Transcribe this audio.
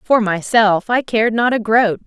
For myself, I cared not a groat.